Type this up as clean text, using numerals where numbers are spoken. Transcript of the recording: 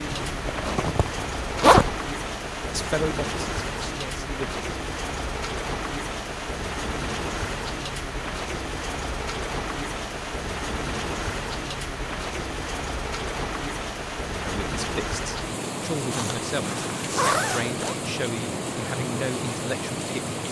Espero que fixed. Trauma was on myself, brain, showy, and having no intellectual capability.